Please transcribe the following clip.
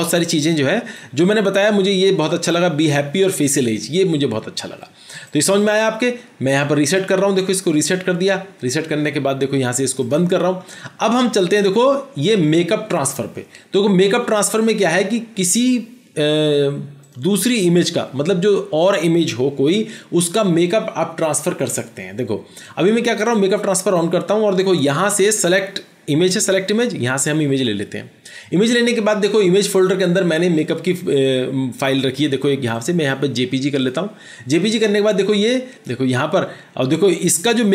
बहुत सारी चीज़ें जो है जो मैंने बताया, मुझे ये बहुत अच्छा लगा, बी हैप्पी और फेशियल एज, ये मुझे बहुत अच्छा लगा। तो ये समझ में आया आपके। मैं यहाँ पर रीसेट कर रहा हूँ, देखो इसको रीसेट कर दिया। रीसेट करने के बाद देखो यहाँ से इसको बंद कर रहा हूँ। अब हम चलते हैं देखो ये मेकअप ट्रांसफ़र पे। तो मेकअप ट्रांसफ़र में क्या है कि किसी दूसरी इमेज का, मतलब जो और इमेज हो कोई, उसका मेकअप आप ट्रांसफ़र कर सकते हैं। देखो अभी मैं क्या कर रहा हूँ, मेकअप ट्रांसफ़र ऑन करता हूँ और देखो यहाँ से सेलेक्ट इमेज है, सेलेक्ट इमेज, यहाँ से हम इमेज ले लेते हैं। इमेज लेने के बाद देखो इमेज फोल्डर के अंदर मैंने मेकअप की फाइल रखी है। देखो एक यहाँ से मैं यहाँ पर जेपीजी कर लेता हूँ। जेपीजी करने के बाद देखो ये देखो यहाँ पर, और देखो इसका जो